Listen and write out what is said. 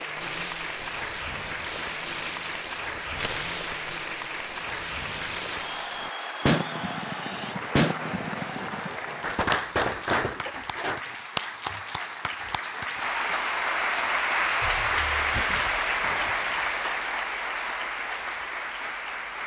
(no speech)